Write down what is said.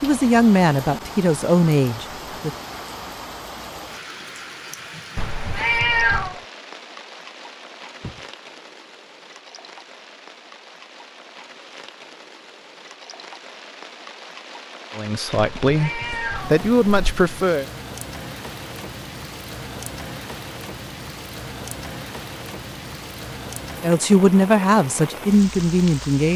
He was a young man about Tito's own age, slightly that you would much prefer. Else you would never have such inconvenient engagement.